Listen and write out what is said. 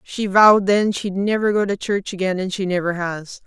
She vowed then she'd never go to church again, and she never has.